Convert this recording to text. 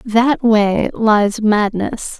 That way lies madness.